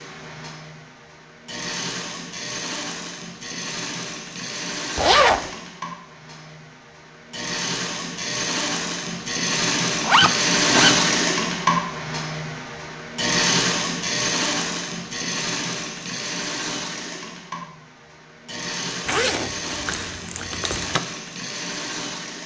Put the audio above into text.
(no speech)